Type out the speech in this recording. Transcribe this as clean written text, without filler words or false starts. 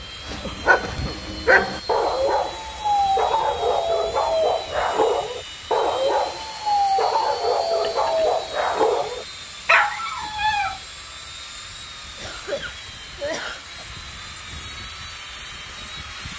(no speech)